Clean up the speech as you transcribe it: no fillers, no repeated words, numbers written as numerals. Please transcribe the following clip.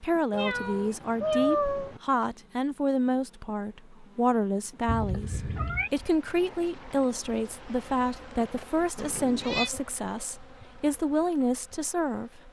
Parallel to these are deep, hot, and for the most part, waterless valleys. It concretely illustrates the fact that the first essential of success is the willingness to serve.